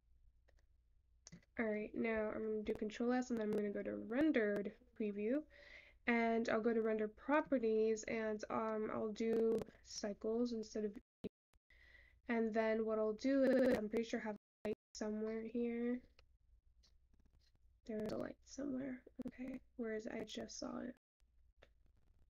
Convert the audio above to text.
All right, now I'm going to do Control S, and then I'm going to go to Rendered Preview, and I'll go to Render Properties, and I'll do cycles instead of E. And then what I'll do is, I'm pretty sure I have a light somewhere here. There's a light somewhere. Okay, whereas I just saw it.